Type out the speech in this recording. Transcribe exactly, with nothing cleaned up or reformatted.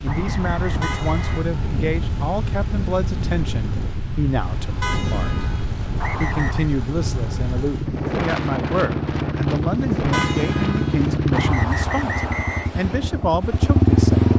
In these matters which once would have engaged all Captain Blood's attention, he now took no part. He continued listless and aloof, at my word, and the London King gave him the King's commission on the spot, and Bishop all but choked himself.